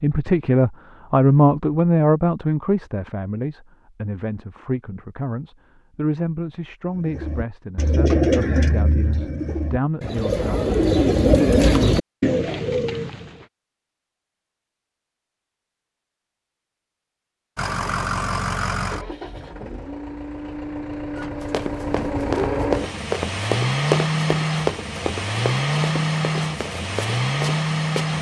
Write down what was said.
In particular, I remarked that when they are about to increase their families, an event of frequent recurrence, the resemblance is strongly expressed in a certain ugly dowdiness down at heel.